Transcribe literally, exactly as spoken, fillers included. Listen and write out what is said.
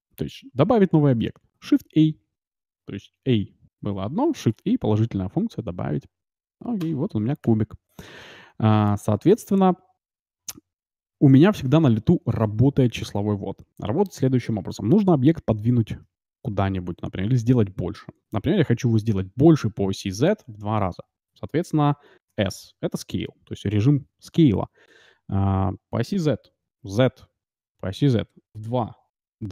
То есть добавить новый объект. Shift-A. То есть A было одно, Shift-A, положительная функция, добавить. Окей, вот у меня кубик. А, соответственно, у меня всегда на лету работает числовой ввод. Работает следующим образом. Нужно объект подвинуть куда-нибудь, например, или сделать больше. Например, я хочу его сделать больше по оси Z в два раза. Соответственно, S — это scale, то есть режим скейла. А, по оси Z, Z по оси Z в два